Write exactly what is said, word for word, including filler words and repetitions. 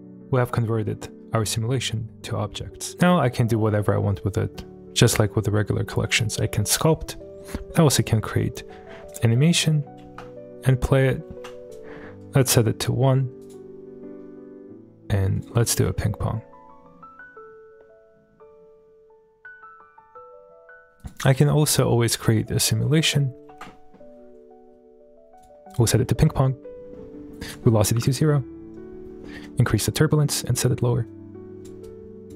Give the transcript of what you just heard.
we have converted our simulation to objects. Now I can do whatever I want with it, just like with the regular collections. I can sculpt, I also can create animation and play it. Let's set it to one, and let's do a ping pong. I can also always create a simulation. We'll set it to ping pong, velocity to zero, increase the turbulence and set it lower.